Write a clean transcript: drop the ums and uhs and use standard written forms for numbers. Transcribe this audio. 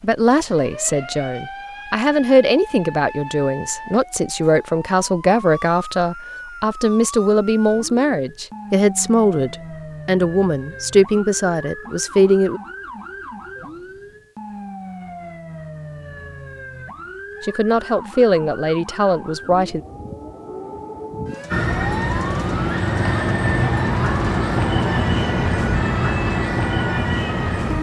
"But latterly," said Joan, "I haven't heard anything about your doings, not since you wrote from Castle Gaverick after Mr. Willoughby Maule's marriage." It had smouldered, and a woman, stooping beside it, was feeding it. She could not help feeling that Lady Tallant was right in...